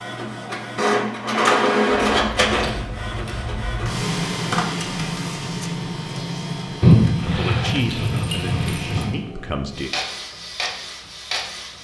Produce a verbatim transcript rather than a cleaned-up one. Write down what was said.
For the cheese, comes dip.